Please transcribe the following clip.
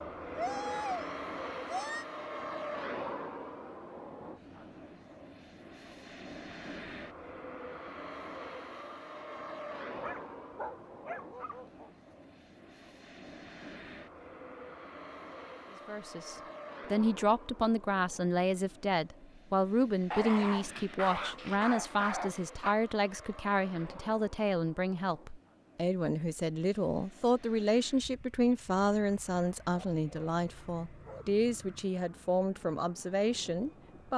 Versus. Then he dropped upon the grass and lay as if dead, while Reuben, bidding Eunice keep watch, ran as fast as his tired legs could carry him to tell the tale and bring help. Edwin, who said little, thought the relationship between father and sons utterly delightful. Ideas which he had formed from observation,